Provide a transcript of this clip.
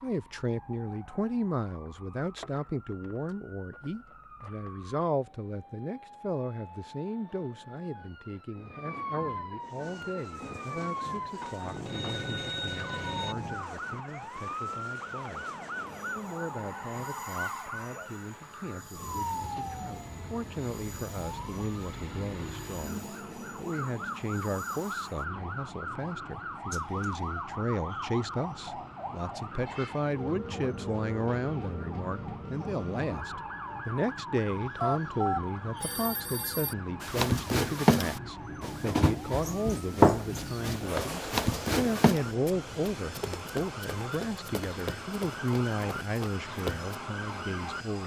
I have tramped nearly 20 miles without stopping to warm or eat, and I resolved to let the next fellow have the same dose I had been taking half-hourly all day. About 6 o'clock, we went into camp on the margin of a famous petrified forest. Somewhere about 5 o'clock, Todd came into camp with a good piece of trout. Fortunately for us, the wind wasn't blowing strong, but we had to change our course some and hustle faster, for the blazing trail chased us. Lots of petrified wood chips lying around, I remarked, and they'll last. The next day, Tom told me that the fox had suddenly plunged into the grass, that he had caught hold of one of its hind legs, and that they had rolled over and over in the grass together. A little green-eyed Irish girl, 5 days old,